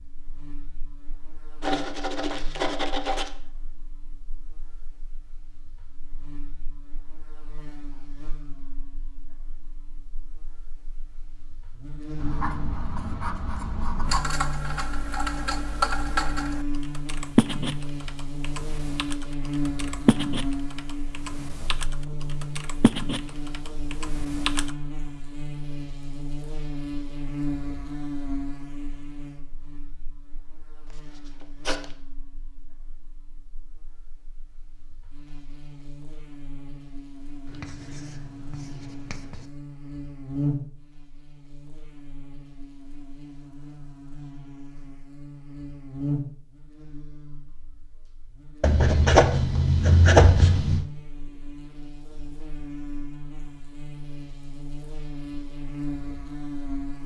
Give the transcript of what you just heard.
(no speech)